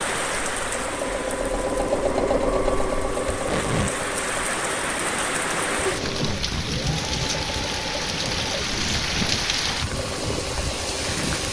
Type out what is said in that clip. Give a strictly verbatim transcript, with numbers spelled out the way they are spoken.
(no speech)